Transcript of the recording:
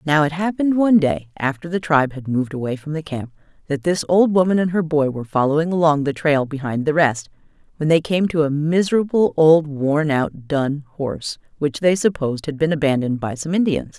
Now it happened one day, after the tribe had moved away from the camp, that this old woman and her boy were following along the trail behind the rest, when they came to a miserable old worn-out dun horse, which they supposed had been abandoned by some Indians.